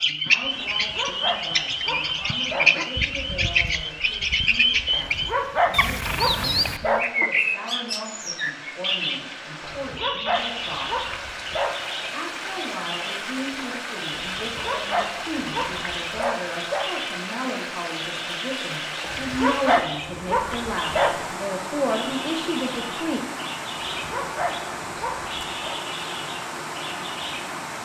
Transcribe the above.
Therefore, he issued a decree